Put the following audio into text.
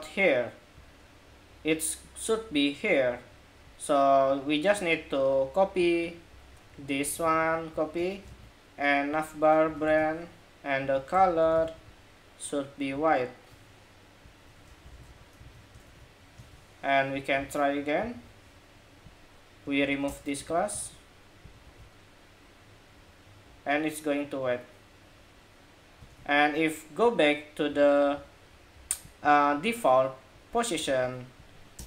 here. It should be here. So we just need to copy this one, copy, and navbar brand, and the color should be white. And we can try again. We remove this class, and it's going to white. And if go back to the default position,